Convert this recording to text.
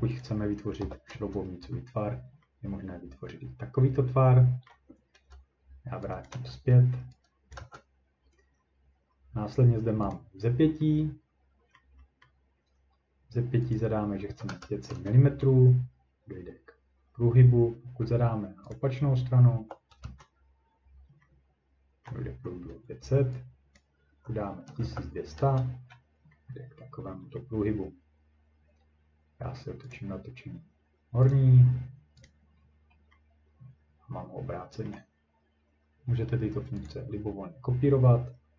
Pokud chceme vytvořit šroubovnicový tvar, je možné vytvořit i takovýto tvar. Já vrátím zpět. Následně zde mám vzepětí. Vzepětí zadáme, že chceme 500 mm. Dojde k průhybu. Pokud zadáme na opačnou stranu, dojde k průhybu 500. Pokud dáme 1200, dojde k takovému průhybu. Já si natočím horní a mám ho obráceně. Můžete tyto funkce libovolně kopírovat